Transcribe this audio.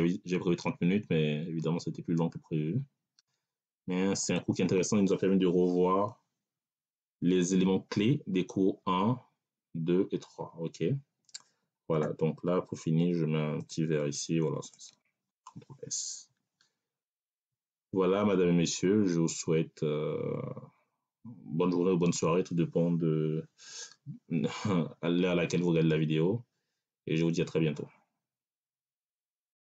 J'ai prévu 30 minutes, mais évidemment, c'était plus long que prévu. Mais c'est un cours qui est intéressant. Il nous a permis de revoir les éléments clés des cours 1, 2 et 3. OK. Voilà. Donc là, pour finir, je mets un petit verre ici. Voilà, c'est ça. CTRL S. Voilà, mesdames et messieurs, je vous souhaite bonne journée ou bonne soirée. Tout dépend de l'heure à laquelle vous regardez la vidéo. Et je vous dis à très bientôt.